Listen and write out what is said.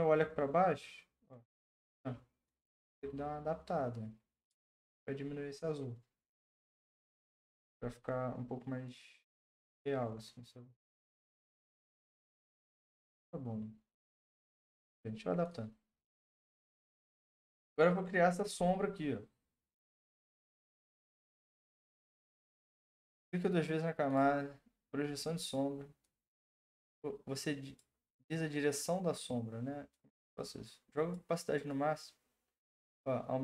eu olho aqui para baixo, ó, tem que dar uma adaptada. Vai diminuir esse azul. Para ficar um pouco mais real, assim, sabe? Tá bom. Gente, vai adaptando. Agora eu vou criar essa sombra aqui, ó. Clica 2 vezes na camada, projeção de sombra. Você diz a direção da sombra, né? Joga a opacidade no máximo. Ó,